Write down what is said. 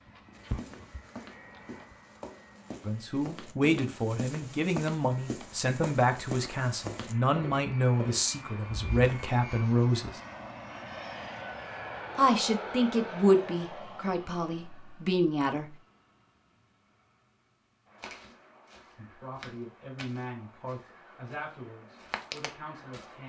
Who waited for him and, giving them money, sent them back to his castle. None might know the secret of his red cap and roses. I should think it would be, cried Polly, beaming at her. And property of every man in Carthage, as afterwards, were the council of 10.